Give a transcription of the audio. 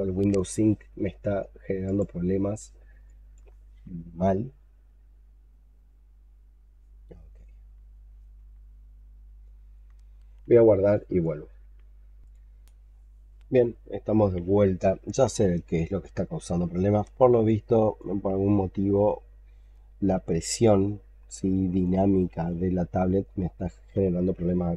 El Windows Sync me está generando problemas mal. Okay. Voy a guardar y vuelvo. Bien, estamos de vuelta. Ya sé qué es lo que está causando problemas. Por lo visto, por algún motivo, la presión dinámica de la tablet me está generando problemas.